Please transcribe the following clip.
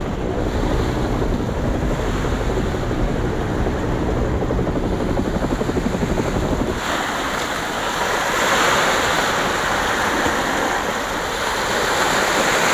(no speech)